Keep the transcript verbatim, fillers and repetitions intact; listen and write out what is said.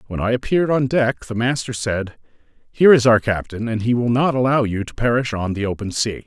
When I appeared on deck, the master said, "Here is our captain, and he will not allow you to perish on the open sea."